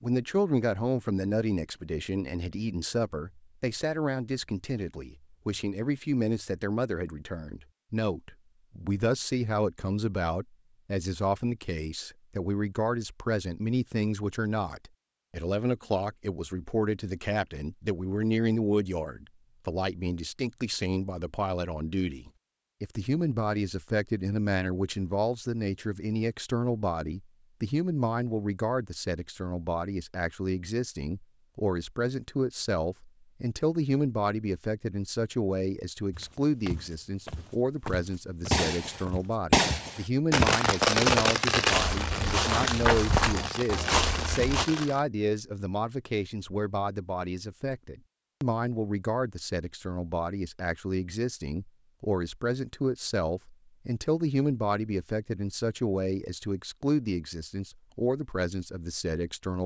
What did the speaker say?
When the children got home from the nutting expedition and had eaten supper, they sat around discontentedly, wishing every few minutes that their mother had returned. Note: we thus see how it comes about, as is often the case, that we regard as present many things which are not. At 11 o'clock it was reported to the captain that we were nearing the wood yard, the light being distinctly seen by the pilot on duty. If the human body is affected in a manner which involves the nature of any external body, the human mind will regard the said external body as actually existing, or as present to itself, until the human body be affected in such a way as to exclude the existence or the presence of the said external body. The human mind has no knowledge of the body and does not know to exist, save through the ideas of the modifications whereby the body is affected. The mind will regard the said external body as actually existing, or as present to itself, until the human body be affected in such a way as to exclude the existence or the presence of the said external